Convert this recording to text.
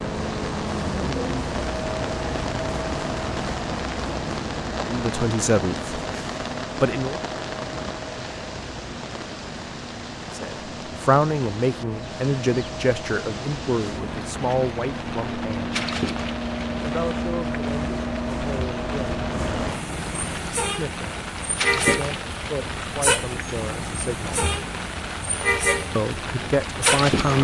The 27th. But in frowning and making an energetic gesture of inquiry with a small white plump hand. Put twice on the floor as a signal. So to get the £5